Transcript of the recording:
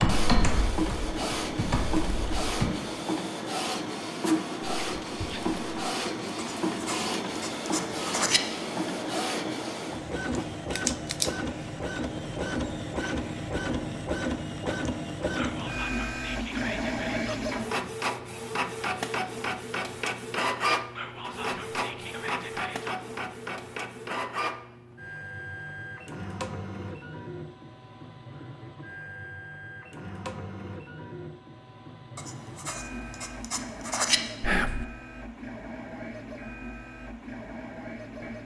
(no speech)